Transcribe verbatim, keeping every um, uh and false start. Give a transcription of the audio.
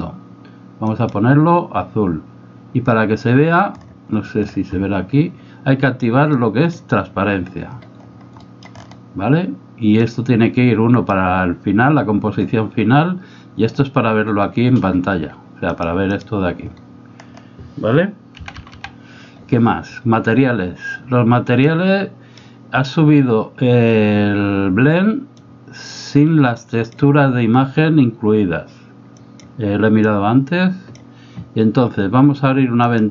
Vamos a ponerlo azul. Y para que se vea, no sé si se verá aquí, hay que activar lo que es transparencia. ¿Vale? Y esto tiene que ir uno para el final, la composición final, y esto es para verlo aquí en pantalla. O sea, para ver esto de aquí. ¿Vale? ¿Qué más? Materiales. Los materiales, ha subido el blend sin las texturas de imagen incluidas. Eh, lo he mirado antes. Y entonces vamos a abrir una ventana.